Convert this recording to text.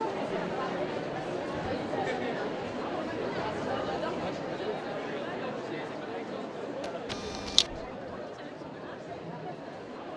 (no speech)